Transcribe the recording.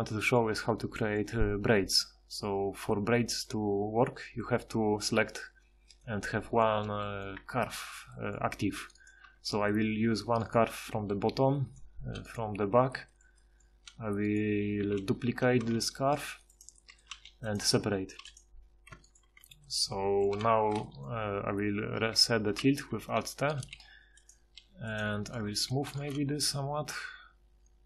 to show is how to create braids. So for braids to work, you have to select and have one curve active. So I will use one curve from the bottom, from the back. I will duplicate this curve and separate. So now I will reset the tilt with Alt-T, and I will smooth maybe this somewhat.